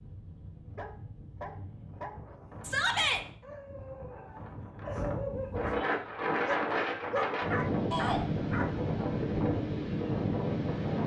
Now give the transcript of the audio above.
Stop it!